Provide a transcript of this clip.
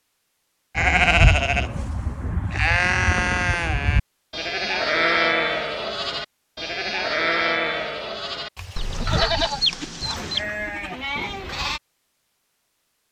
(no speech)